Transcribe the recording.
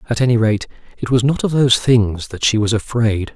At any rate, it was not of those things that she was afraid.